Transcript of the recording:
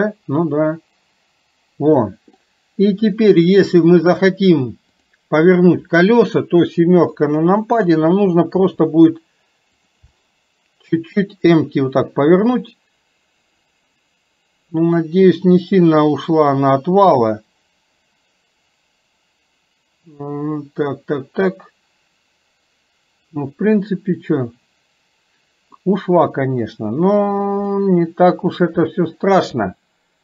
Ну да. Вон. И теперь, если мы захотим повернуть колеса, то семерка на нампаде, нам нужно просто будет чуть-чуть empty вот так повернуть. Ну, надеюсь, не сильно ушла на отвалы. Так. Ну, в принципе, что? Ушла, конечно, но не так уж это все страшно.